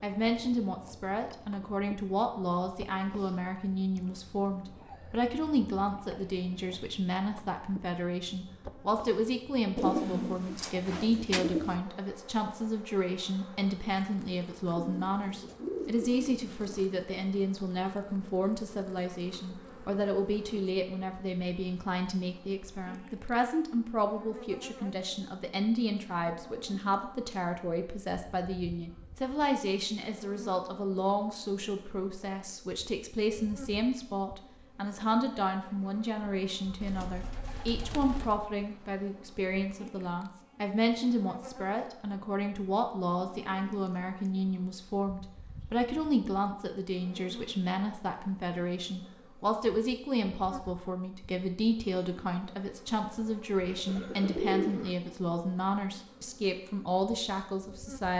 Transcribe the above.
I've mentioned him what spirit and according to what laws the Anglo-American Union was formed, but I could only glance at the dangers which menaced that confederation, whilst it was equally impossible for me to give a detailed account of its chances of duration independently of its laws and manners. It is easy to foresee that the Indians will never conform to civilization, or that it will be too late whenever they may be inclined to make the experiment. The present and probable future condition of the Indian tribes which inhabit the territory possessed by the Union. Civilization is the result of a long social process which takes place in the same spot and is handed down from one generation to another, each one profiting by the experience of the last. I've mentioned in what spirit and according to what laws the Anglo-American Union was formed, but I could only glance at the dangers which menaced that confederation, whilst it was equally impossible for me to give a detailed account of its chances of duration independently of its laws and manners. Escape from all the shackles of society